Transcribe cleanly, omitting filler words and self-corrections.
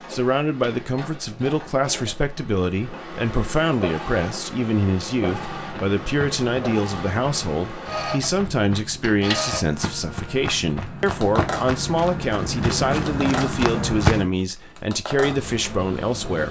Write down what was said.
Surrounded by the comforts of middle-class respectability, and profoundly oppressed, even in his youth, by the Puritan ideals of the household, he sometimes experienced a sense of suffocation. Therefore, on small accounts, he decided to leave the field to his enemies, and to carry the fishbone elsewhere.